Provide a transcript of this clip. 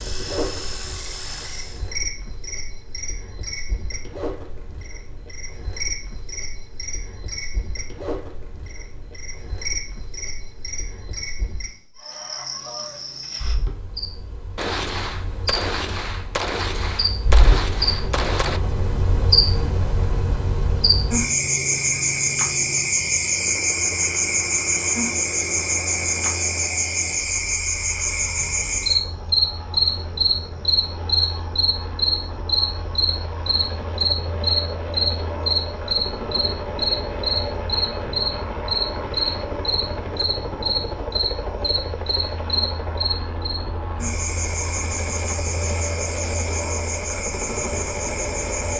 (no speech)